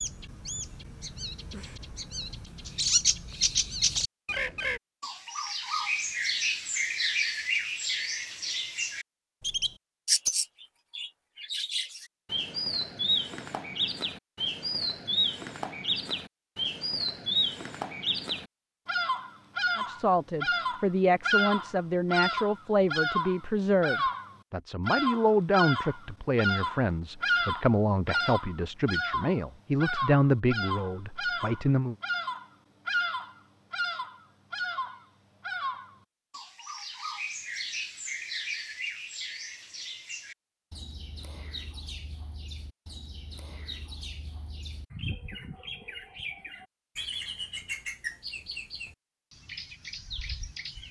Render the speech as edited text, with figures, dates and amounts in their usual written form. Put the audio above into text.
Salted for the excellence of their natural flavor to be preserved. That's a mighty low-down trick to play on your friends that come along to help you distribute your mail. He looked down the big road, right in the moon.